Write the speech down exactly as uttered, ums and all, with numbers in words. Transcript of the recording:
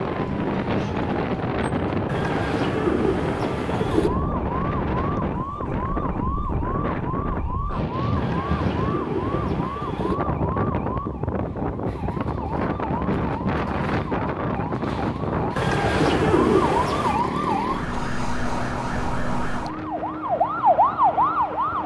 (no speech)